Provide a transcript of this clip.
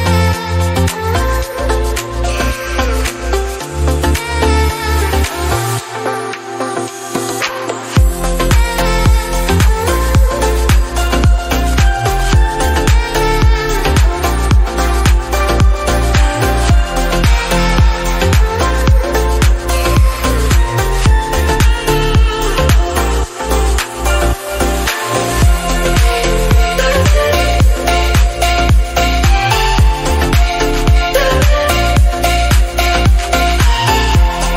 (no speech)